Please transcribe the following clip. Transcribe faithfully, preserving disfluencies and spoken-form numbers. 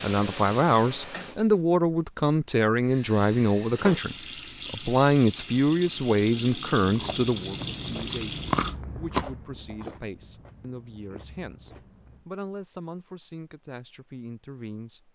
Another five hours, and the water would come tearing and driving over the country, applying its furious waves and currents to the work of civilization, which would proceed apace, and of years hence. But unless some unforeseen catastrophe intervenes,